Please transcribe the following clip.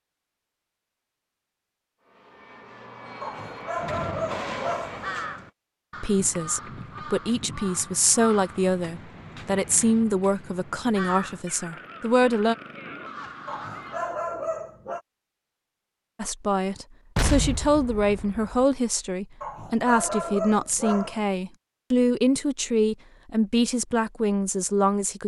Pieces, but each piece was so like the other that it seemed the work of a cunning artificer. The word alone passed by it, so she told the raven her whole history and asked if he had not seen Kay. He flew into a tree and beat his black wings as long as he could